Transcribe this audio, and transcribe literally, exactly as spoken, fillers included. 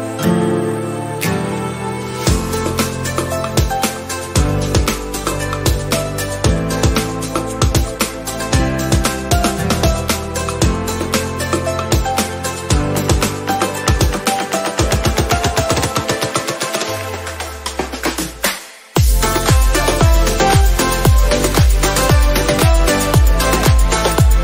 (no speech)